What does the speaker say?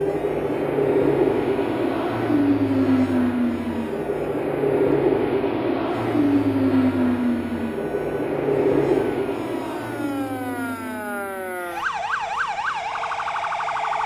(no speech)